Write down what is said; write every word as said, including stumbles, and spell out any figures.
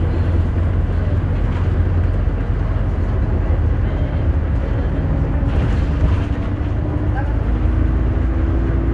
(no speech)